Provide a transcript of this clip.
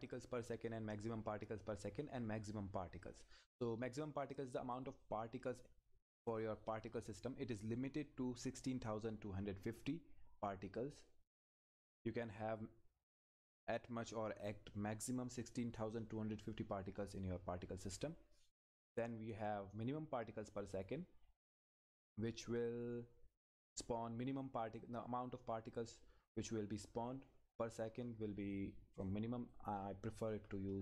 particles per second and maximum particles per second and maximum particles. So maximum particles is the amount of particles for your particle system. It is limited to 16,250 particles. You can have at much or at maximum 16,250 particles in your particle system. Then we have minimum particles per second, which will spawn minimum particle. The amount of particles which will be spawned per second will be from minimum. I prefer it to use